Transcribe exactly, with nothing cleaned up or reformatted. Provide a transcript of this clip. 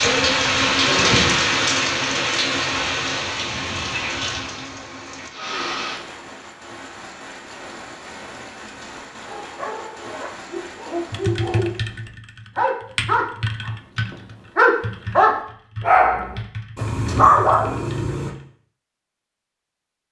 Wow.